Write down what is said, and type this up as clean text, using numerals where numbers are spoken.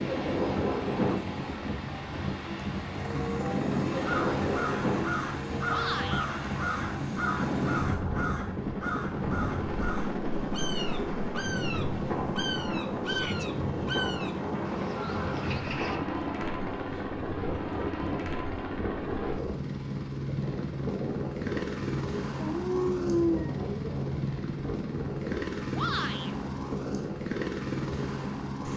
(no speech)